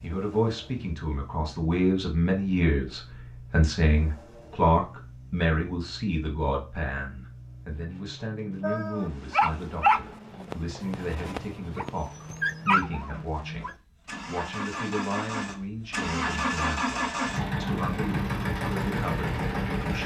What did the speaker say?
He heard a voice speaking to him across the waves of many years and saying, "Clark, Mary will see the god Pan." And then he was standing in the new room beside the doctor, listening to the heavy ticking of the clock, waiting and watching as they were lying on the green chair of the piano, still under the cupboard.